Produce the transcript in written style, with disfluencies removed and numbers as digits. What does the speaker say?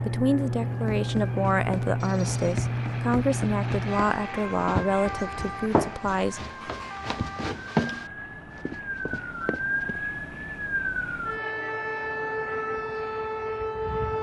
Between the declaration of war and the armistice, Congress enacted law after law relative to food supplies.